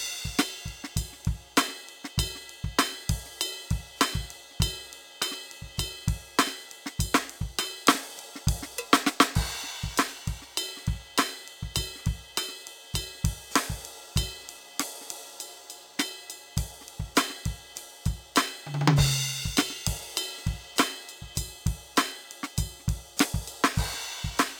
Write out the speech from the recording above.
(no speech)